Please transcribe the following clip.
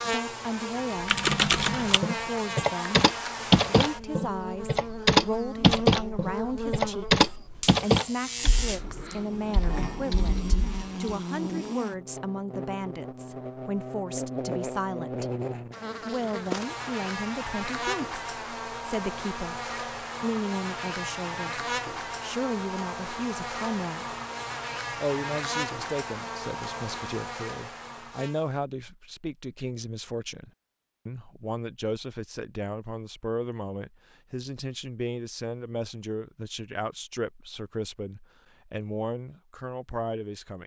thought Andrea, turning towards them, blinked his eyes, rolled his tongue round his cheeks, and smacked his lips in a manner equivalent to 100 words among the bandits when forced to be silent. "Well, then, lend him the 20 francs," said the keeper, leaning on the other's shoulder. "Surely you will not refuse a comrade." "Oh, your Majesty is mistaken," said the musketeer coolly. "I know how to speak to kings in misfortune." One that Joseph had set down upon the spur of the moment, his intention being to send a messenger that should outstrip Sir Crispin, and warn Colonel Pride of his coming.